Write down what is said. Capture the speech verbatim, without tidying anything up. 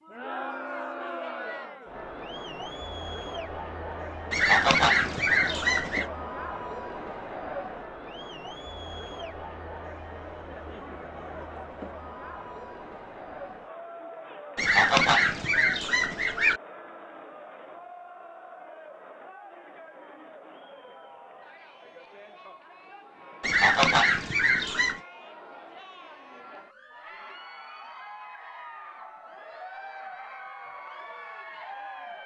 (no speech)